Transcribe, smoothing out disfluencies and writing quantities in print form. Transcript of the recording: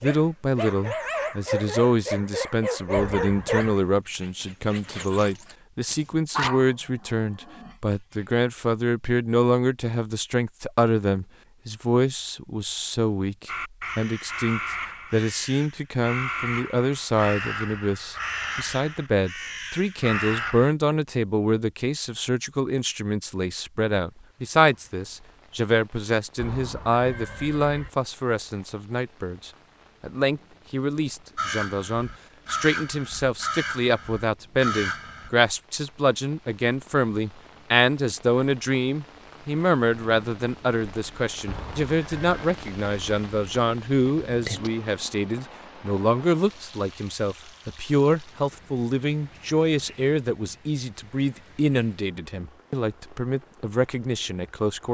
Little by little, as it is always indispensable that internal eruptions should come to the light, the sequence of words returned, but the grandfather appeared no longer to have the strength to utter them. His voice was so weak and extinct that it seemed to come from the other side of an abyss. Beside the bed, 3 candles burned on a table where the case of surgical instruments lay spread out. Besides this, Javert possessed in his eye the feline phosphorescence of night birds. At length he released Jean Valjean, straightened himself stiffly up without bending, grasped his bludgeon again firmly, and, as though in a dream, he murmured rather than uttered this question. Javert did not recognize Jean Valjean, who, as we have stated, no longer looked like himself. A pure, healthful, living, joyous air that was easy to breathe inundated him. He liked to permit of recognition at close quarters.